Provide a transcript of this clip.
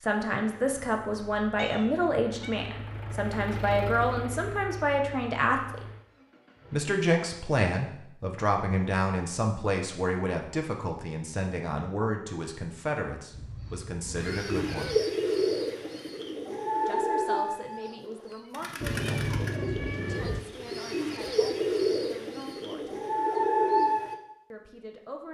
Sometimes this cup was won by a middle-aged man, sometimes by a girl, and sometimes by a trained athlete. Mr. Jenk's plan of dropping him down in some place where he would have difficulty in sending on word to his Confederates was considered a good one. Jess herself said maybe it was the remarkable repeated over